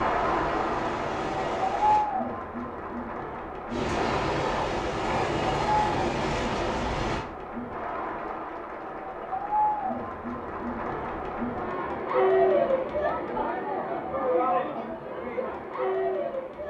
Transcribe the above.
(no speech)